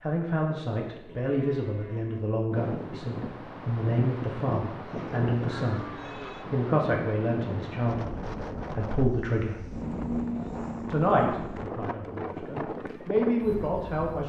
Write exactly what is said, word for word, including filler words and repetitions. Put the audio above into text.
Having found the site, barely visible at the end of the long gully, in the name of the Father, and of the Son, in the Cossack way learnt in his childhood, and pulled the trigger. Tonight, cried Uncle Wolfgang, maybe with God's help I